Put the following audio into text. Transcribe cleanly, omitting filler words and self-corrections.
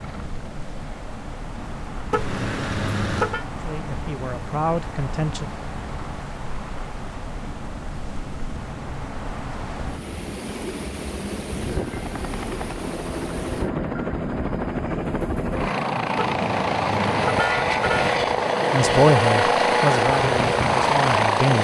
If he were a proud contention. Nice boy here.